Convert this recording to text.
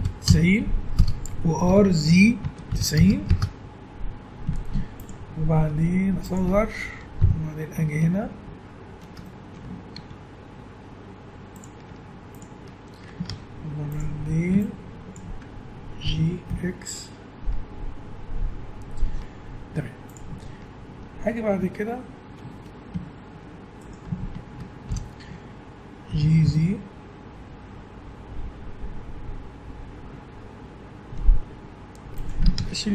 90 وار زي 90 وبعدين اصغر وبعدين اجي هنا وبعدين جي اكس تمام. هاجي بعد كده جي زي اشيل